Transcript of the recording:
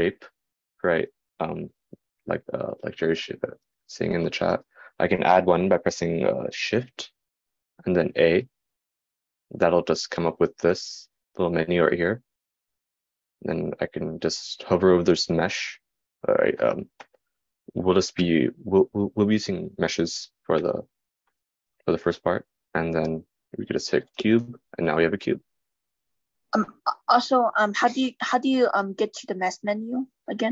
right? Like Jerry saying in the chat, I can add one by pressing Shift and then A. That'll just come up with this little menu right here. Then I can just hover over this mesh. All right. We'll be using meshes for the first part, and then we could just hit cube, and now we have a cube. Also, how do you get to the mesh menu again?